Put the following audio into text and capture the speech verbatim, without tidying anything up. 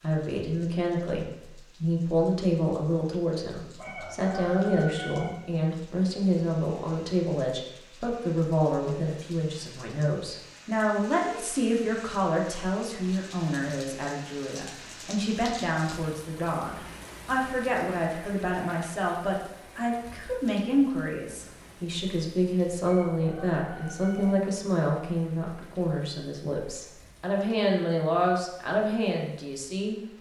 I obeyed him mechanically, and he pulled the table a little towards him, sat down on the other stool, and, resting his elbow on the table edge, poked the revolver within a few inches of my nose. Now, let me see if your collar tells who your owner is, added Julia, and she bent down towards the dog. I forget what I've heard about it myself, but I could make inquiries. He shook his big head solemnly at that, and something like a smile came about the corners of his lips. Out of hand, Moneylogs, out of hand, do you see?